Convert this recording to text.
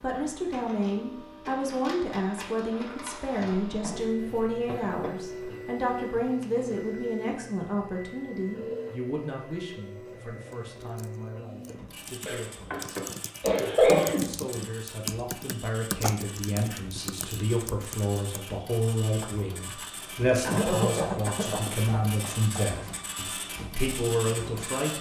But Mr. Dalmain, I was wanting to ask whether you could spare me just during 48 hours, and Dr. Brain's visit would be an excellent opportunity. You would not wish me, for the first time in my life, to care for myself. Soldiers had locked and barricaded the entrances to the upper floors of the whole right wing, lest the transport should be commanded from death. People were a little frightened